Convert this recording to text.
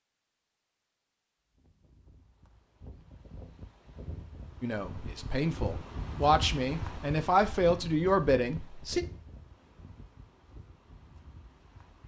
is painful. Watch me, and if I fail to do your bidding, see